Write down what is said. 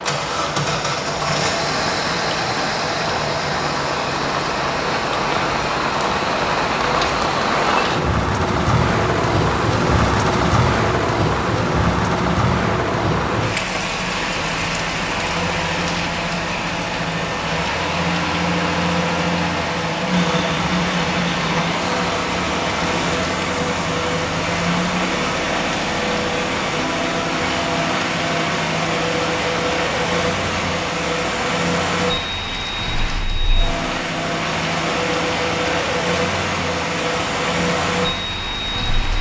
(no speech)